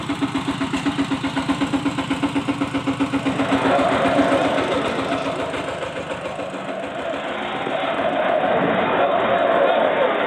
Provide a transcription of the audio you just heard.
(no speech)